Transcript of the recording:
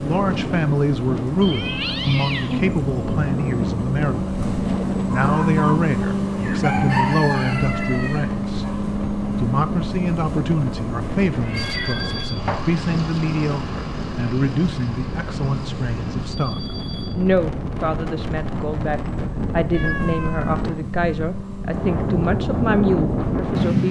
Large families were the rule among the capable pioneers of America. Now they are rare, except in the lower industrial ranks. Democracy and opportunity are favoring this process of increasing the mediocre and reducing the excellent strains of stock. No, Father de Smet called back. I didn't name her after the Kaiser. I think too much of my mule, Professor B.